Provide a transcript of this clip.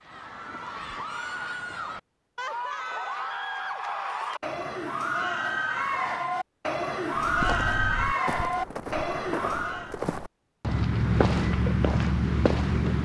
(no speech)